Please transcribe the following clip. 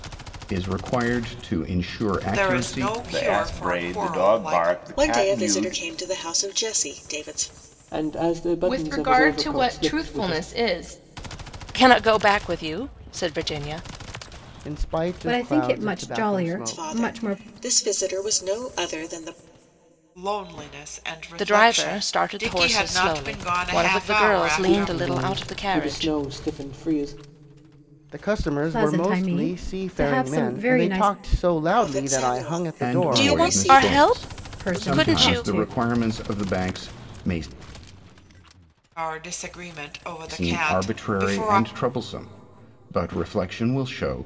is required to ensure accuracy. The ass braid, the dog bark, the cat One day a visitor came to the house of Jesse, David's. And as the with regard to what truthfulness is, cannot go back with you, said Virginia. In spite of but I think it much jollier, much more. This visitor was no other than the loneliness and reflection. The driver started the horses slowly. One of the girls leaned a little out of the carriage. The snow stiffened freeze. The customers were mostly seafaring men, and they talked so loudly that I hung at the door. Do you want our help? Couldn't you? The requirements of the banks may our disagreement over the seem arbitrary and troublesome, but reflection will show